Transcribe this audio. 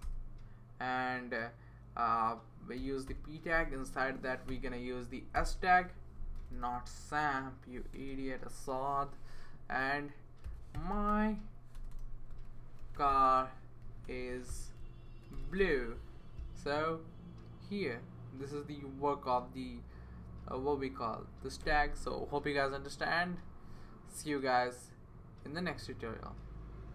and we use the p tag. Inside that we're gonna use the s tag, not Sam, you idiot Assad, and my car is blue. So here, this is the work of the what we call this tag. So hope you guys understand. See you guys in the next tutorial.